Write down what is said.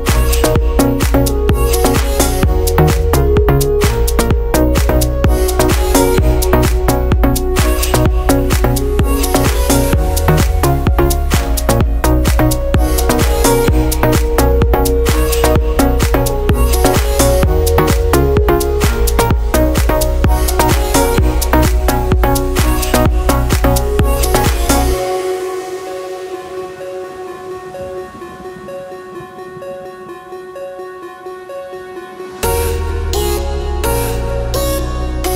(no speech)